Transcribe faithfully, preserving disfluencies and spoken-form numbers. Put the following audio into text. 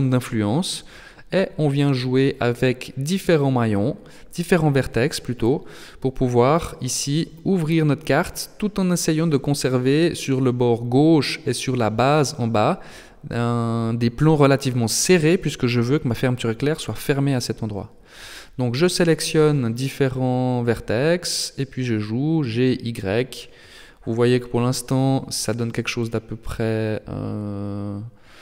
d'influence et on vient jouer avec différents maillons, différents vertex plutôt, pour pouvoir ici ouvrir notre carte tout en essayant de conserver sur le bord gauche et sur la base en bas un, des plans relativement serrés puisque je veux que ma fermeture éclair soit fermée à cet endroit. Donc je sélectionne différents vertex et puis je joue G, Y. Vous voyez que pour l'instant ça donne quelque chose d'à peu près... Euh,